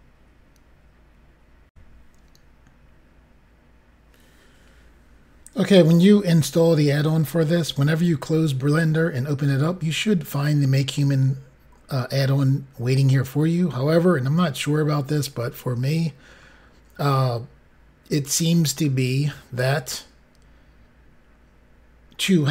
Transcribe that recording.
Okay, when you install the add-on for this, whenever you close Blender and open it up, you should find the Make Human add-on waiting here for you. However, and I'm not sure about this, but for me, it seems to be that to